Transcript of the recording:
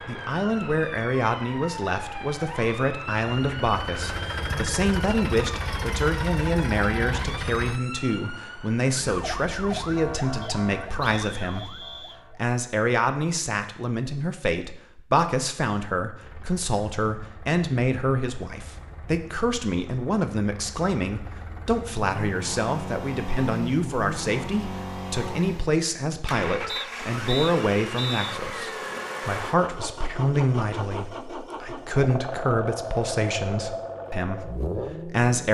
The island where Ariadne was left was the favorite island of Bacchus, the same that he wished the Tyrrhenian mariners to carry him to, when they so treacherously attempted to make prize of him. As Ariadne sat lamenting her fate, Bacchus found her, consoled her, and made her his wife. They cursed me, and one of them, exclaiming, "Don't flatter yourself that we depend on you for our safety," took any place as pilot, and bore away from Naxos. My heart was pounding mightily. I couldn't curb its pulsations. As